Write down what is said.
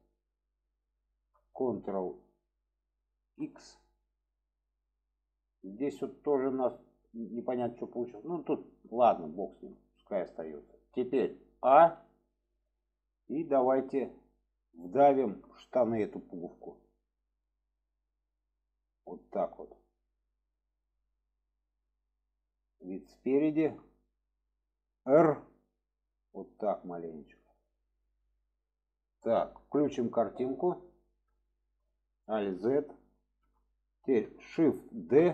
Ctrl-X. Здесь вот тоже у нас непонятно, что получилось. Ну, тут, ладно, бог с ним, пускай остается. Теперь А. И давайте вдавим в штаны эту пуговку. Вот так вот. Вид спереди. R. Вот так маленечко. Так, включим картинку. Alt-Z. Теперь Shift-D.